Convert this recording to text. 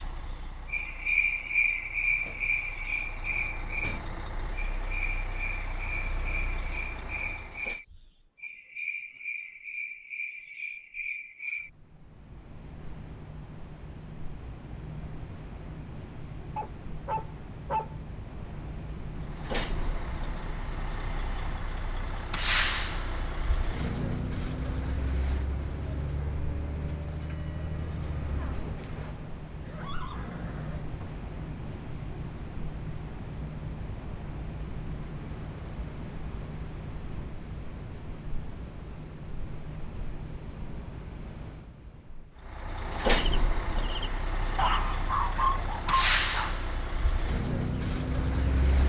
(no speech)